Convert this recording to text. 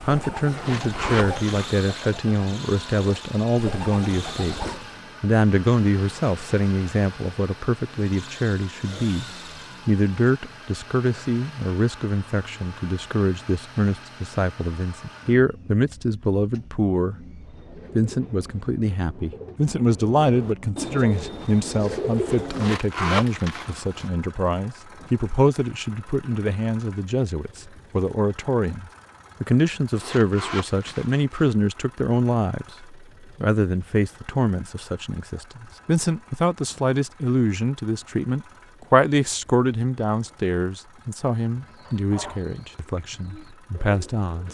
Confraternities of charity like that at Châtillon were established on all the de Gondi estates, Madame de Gondi herself setting the example of what a perfect lady of charity should be. Neither dirt, discourtesy, or risk of infection could discourage this earnest disciple of Vincent. Here, amidst his beloved poor, Vincent was completely happy. Vincent was delighted, but considering himself unfit to undertake the management of such an enterprise, he proposed that it should be put into the hands of the Jesuits, or the Oratorian. The conditions of service were such that many prisoners took their own lives, rather than face the torments of such an existence. Vincent, without the slightest allusion to this treatment, quietly escorted him downstairs and saw him into his carriage. Reflection, and passed on.